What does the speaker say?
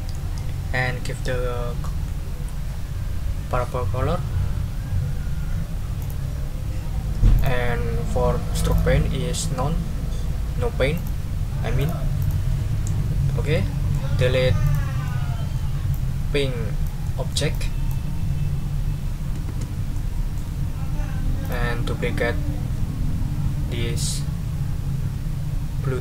and give the purple color. And for stroke paint is no paint, I mean. Okay, delete pink object and duplicate this